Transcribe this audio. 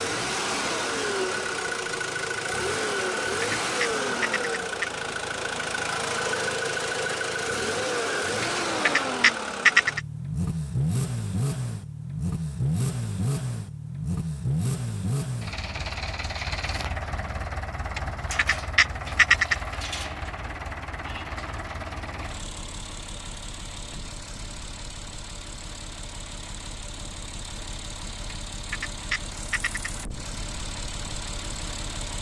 (no speech)